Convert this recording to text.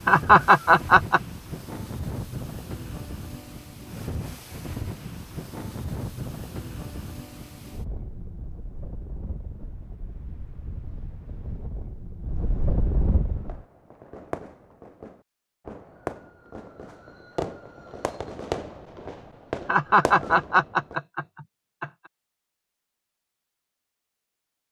(no speech)